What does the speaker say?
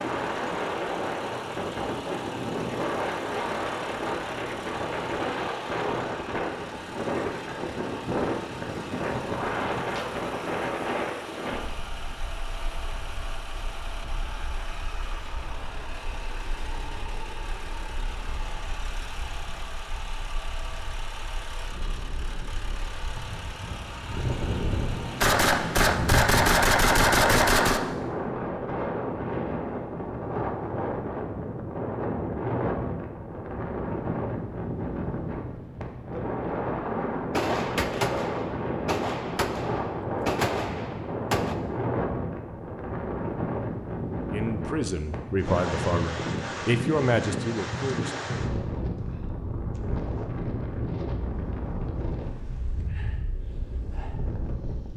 Prison, replied the farmer. If your majesty will please.